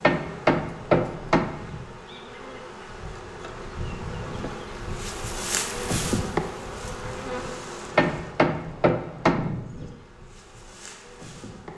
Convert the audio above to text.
(no speech)